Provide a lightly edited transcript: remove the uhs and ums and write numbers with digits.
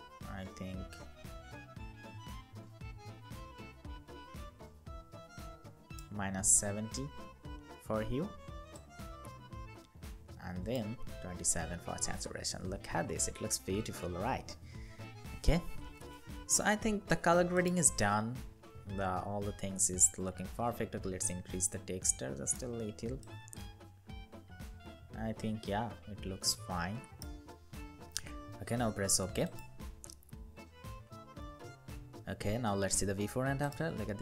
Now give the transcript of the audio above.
I think. Minus 70 for hue. And then 27 for saturation. Look at this, it looks beautiful, right? Okay, so I think the color grading is done. All the things is looking perfect. Okay, let's increase the texture just a little. I think, yeah, it looks fine. Okay, now press OK. Okay, now let's see the before and after. Look at